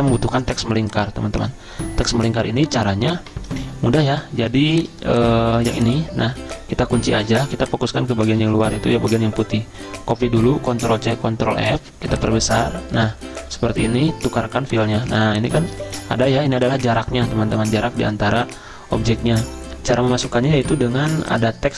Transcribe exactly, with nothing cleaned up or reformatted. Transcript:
membutuhkan teks melingkar, teman-teman. Teks melingkar ini caranya mudah ya. Jadi eh, yang ini, nah kita kunci aja, kita fokuskan ke bagian yang luar itu ya, bagian yang putih. Copy dulu, Ctrl C, Ctrl F, kita perbesar. Nah seperti ini, tukarkan filenya. Nah ini kan ada ya, ini adalah jaraknya teman-teman, jarak di antara objeknya. Cara memasukkannya yaitu dengan ada teks